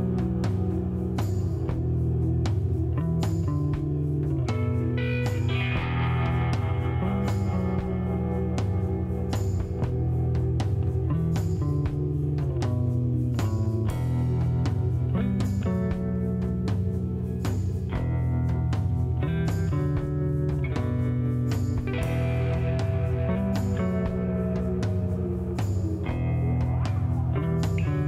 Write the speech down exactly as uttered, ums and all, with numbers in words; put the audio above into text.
(no speech)